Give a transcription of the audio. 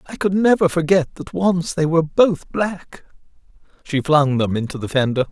I could never forget that once they were both black." She flung them into the fender.